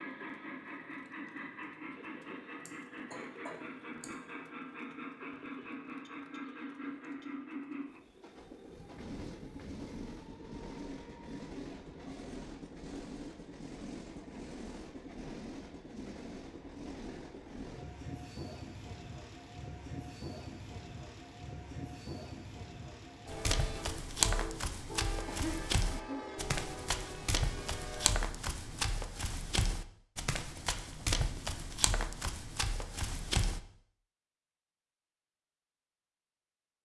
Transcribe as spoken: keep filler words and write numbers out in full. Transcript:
(no speech)